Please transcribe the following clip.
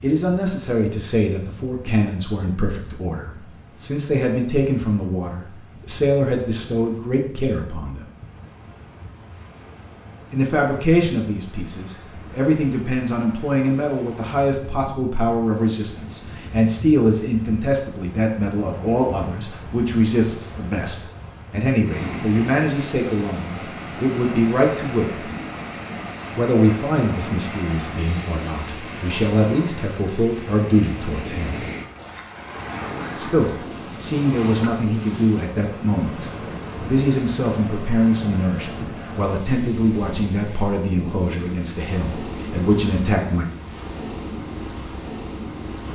It is unnecessary to say that the 4 cannons were in perfect order. Since they had been taken from the water, the sailor had bestowed great care upon them. In the fabrication of these pieces, everything depends on employing a metal with the highest possible power of resistance, and steel is incontestably that metal of all others which resists the best. At any rate, for humanity's sake alone, it would be right to wait. Whether we find this mysterious being or not, we shall at least have fulfilled our duty towards him. Spilett, seeing there was nothing he could do at that moment, busied himself in preparing some nourishment, while attentively watching that part of the enclosure against the hill at which an attack might.